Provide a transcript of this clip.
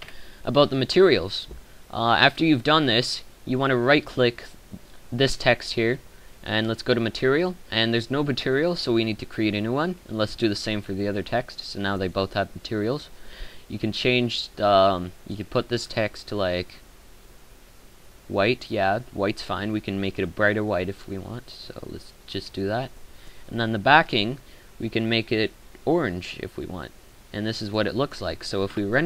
about the materials. After you've done this, you want to right click this text here, and let's go to material, and there's no material, so we need to create a new one, and let's do the same for the other text. So now they both have materials. You can change you can put this text to like white. Yeah, white's fine. We can make it a brighter white if we want, so let's just do that. And then the backing, we can make it orange if we want, and this is what it looks like. So if we render